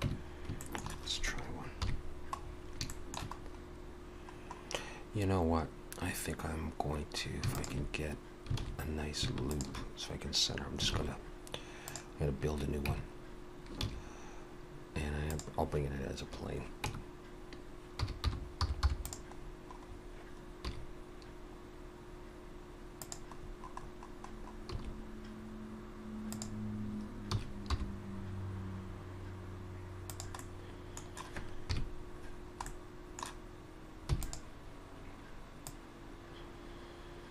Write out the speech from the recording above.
Let's try one. You know what? I think I'm going to, if I can get a nice loop so I can center, I'm gonna build a new one. And I'll bring it in as a plane.